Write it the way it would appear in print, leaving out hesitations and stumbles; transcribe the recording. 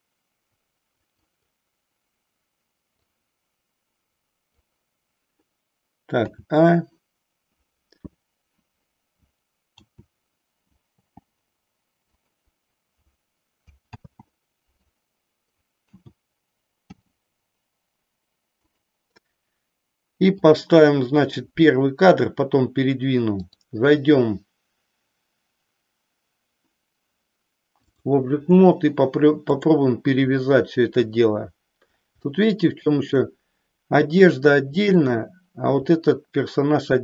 Так, и поставим, значит, первый кадр, потом передвину. Зайдем в Object Mode и попробуем перевязать все это дело. Тут видите, в чем еще одежда отдельно, а вот этот персонаж отдельно.